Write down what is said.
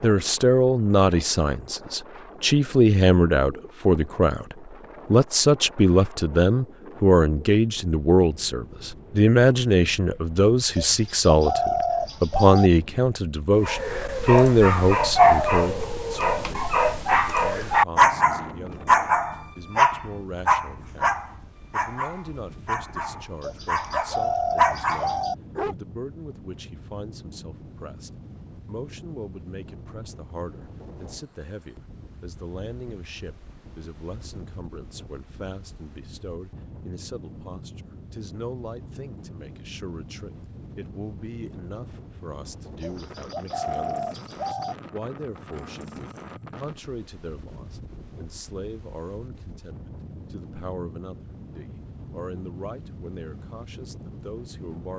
There are sterile, naughty sciences, chiefly hammered out for the crowd. Let such be left to them who are engaged in the world's service. The imagination of those who seek solitude upon the account of devotion, filling their hopes and courage with certainty of divine promises and young life, is much more rational than that. If a man do not first discharge both himself and his mind of the burden with which he finds himself oppressed, motion would make it press the harder and sit the heavier, as the landing of a ship is of less encumbrance when fast and bestowed in a settled posture. 'Tis no light thing to make a sure retreat. It will be enough for us to do without mixing other matters. Why therefore should we, contrary to their laws, enslave our own contentment to the power of another? They are in the right when they are cautious that those who embark